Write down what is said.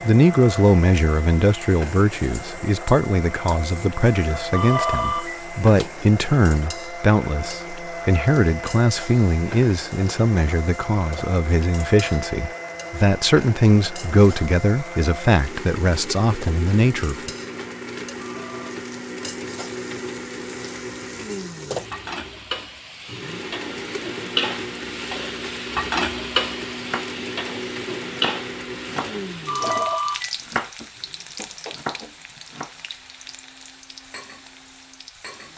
The Negro's low measure of industrial virtues is partly the cause of the prejudice against him, but in turn, doubtless, inherited class feeling is in some measure the cause of his inefficiency. That certain things go together is a fact that rests often in the nature of things.